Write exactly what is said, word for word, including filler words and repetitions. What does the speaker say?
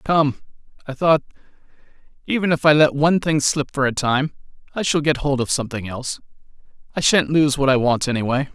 Come, I thought, even if I let one thing slip for a time, I shall get hold of something else. I shan't lose what I want anyway.